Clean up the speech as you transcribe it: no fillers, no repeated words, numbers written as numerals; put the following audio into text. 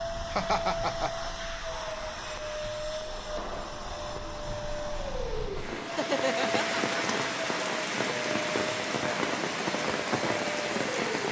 (no speech)